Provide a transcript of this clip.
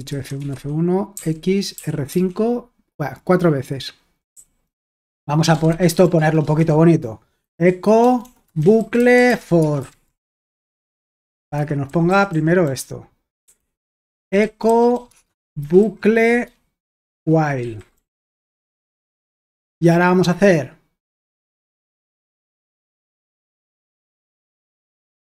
He hecho F1, F1, X, R5, bueno, 4 veces. Vamos a ponerlo un poquito bonito. Echo, bucle, for. Para que nos ponga primero esto. Echo, bucle, while. Y ahora vamos a hacer